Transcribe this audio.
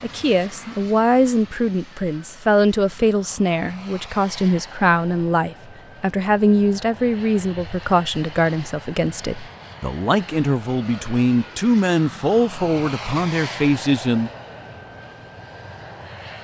Achaeus, a wise and prudent prince, fell into a fatal snare, which cost him his crown and life, after having used every reasonable precaution to guard himself against it. The like interval between two men fall forward upon their faces and